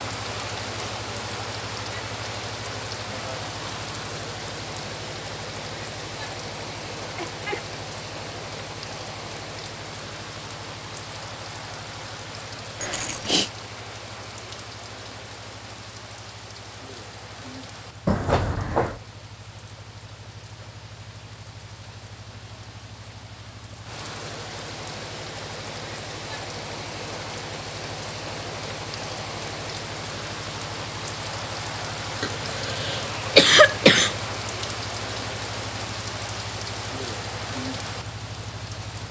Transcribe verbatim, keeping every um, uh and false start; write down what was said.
(no speech)